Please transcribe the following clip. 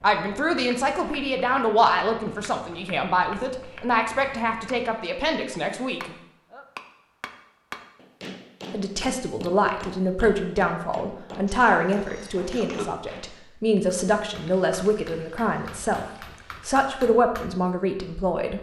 I've been through the encyclopedia down to Y looking for something you can't buy with it, and I expect to have to take up the appendix next week. A detestable delight at an approaching downfall, untiring efforts to attain this object, means of seduction no less wicked than the crime itself. Such were the weapons Marguerite employed.